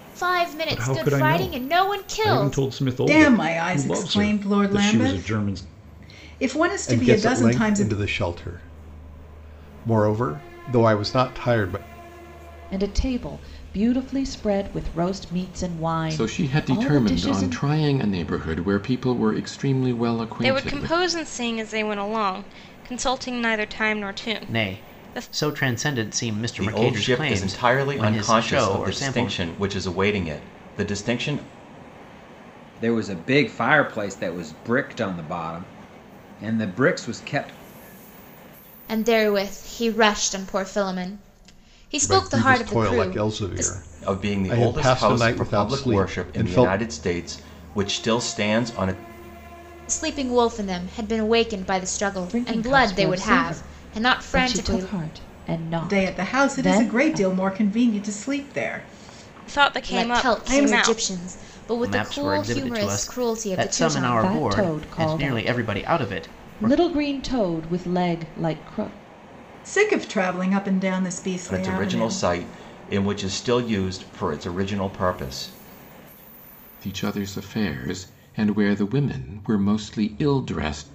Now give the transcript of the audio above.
5 minutes good fighting and no one killed. I even told Smith Oldham, damn my eyes, exclaimed Lord Lambeth. She was a German. If one is to be a dozen times into the shelter. Moreover, though I was not tired, but and a table beautifully spread with roast meats and wine. So she had determined on trying a neighborhood where people were extremely well acquainted. They would compose and sing as they went along, consulting neither time nor tune. Nay, so transcendent seemed Mr. Mercator's claims. The old ship is entirely unconscious of the distinction which is awaiting it. The distinction. There was a big fireplace that was bricked on the bottom, and the bricks was kept. And therewith he rushed on poor Philemon. He spoke the heart of the crew. Like Elsevier, of being the oldest house for public worship in the United States, which still stands on a. The sleeping wolf in them had been awakened by the struggle, and blood they would have, and not frantically. Day at the house, it is a great deal more convenient to sleep there. Thought that came up, came out. Egyptians, but with the cool, humorous cruelty of the Teuton. Some in our board, and nearly everybody out of it. Little green toad with leg like crook. Sick of traveling up and down this beastly avenue. Its original site, in which is still used for its original purpose. Each other's affairs, and where the women were mostly ill-dressed